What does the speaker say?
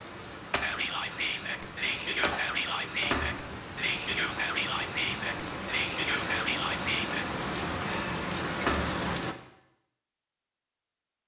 (no speech)